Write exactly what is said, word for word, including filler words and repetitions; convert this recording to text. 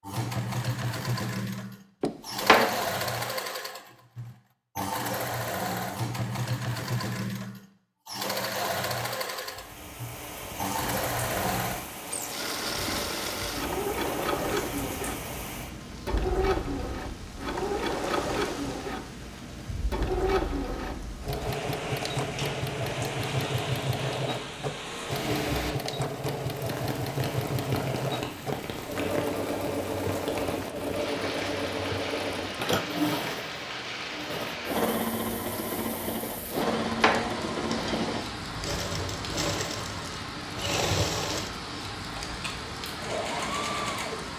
(no speech)